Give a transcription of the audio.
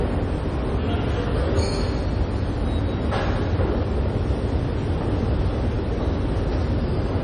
(no speech)